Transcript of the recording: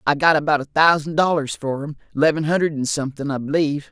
I got about $1,000 for them, $1,100 and something, I believe.